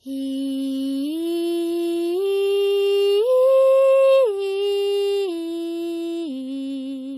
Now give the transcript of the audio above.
(no speech)